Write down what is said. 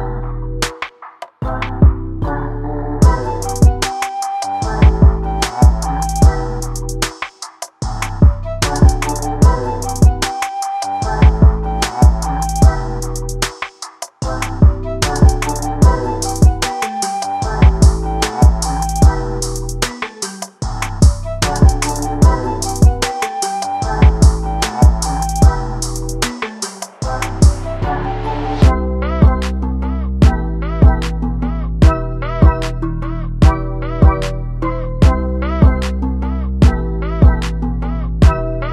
(no speech)